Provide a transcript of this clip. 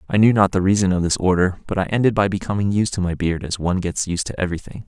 I knew not the reason of this order, but I ended by becoming used to my beard as one gets used to everything.